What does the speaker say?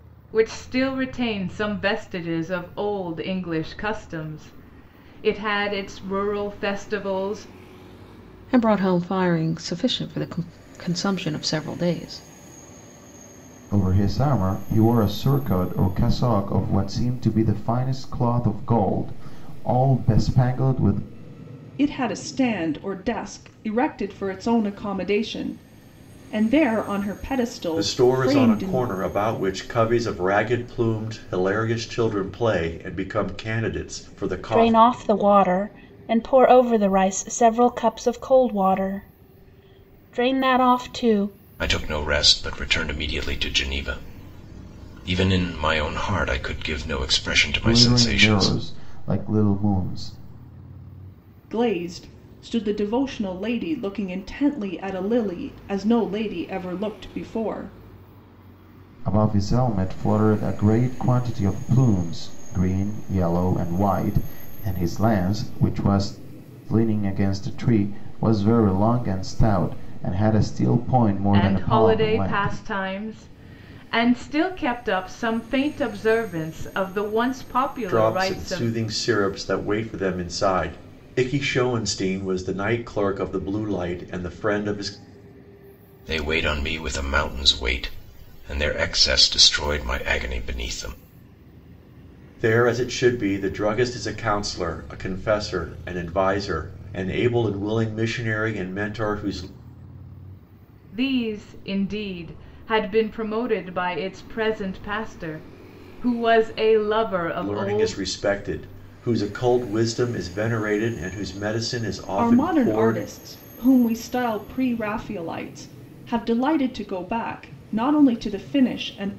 which still retained some vestiges of old English customs. It had its rural festivals, and brought home firing sufficient for the consumption of several days. Over his armor he wore a surcoat or cassock of what seemed to be the finest cloth of gold, all bespangled with... It had a stand or desk erected for its own accommodation, and there on her pedestal... The store is on a corner about which coveys of ragged-plumed, hilarious children play and become candidates for the coffee. Drain off the water and pour over the rice several cups of cold water. Drain that off too. I took no rest, but returned immediately to Geneva. Even in my own heart I could give no expression to my sensations. Mirrors, like little moons. Glazed stood the devotional lady, looking intently at a lily as no lady ever looked before. Above his helmet fluttered a great quantity of plumes, green, yellow, and white, and his lance, which was leaning against a tree, was very long and stout, and had a steel point more than a palm in length. And holiday pastimes, and still kept up some faint observance of the once popular rites and soothing syrups that wait for them inside. Icky Schoenstein was the night clerk of the Blue Light and the friend of his... They weighed on me with a mountain's weight, and their excess destroyed my agony beneath them. There, as it should be, the druggist is a counselor, a confessor, an advisor, an able and willing missionary and mentor whose... These, indeed, had been promoted by its present pastor, who was a lover of learning is respected, whose occult wisdom is venerated, and whose medicine is often Our modern artists, whom we style pre-Raphaelites, have delighted to go back, not only to the finish and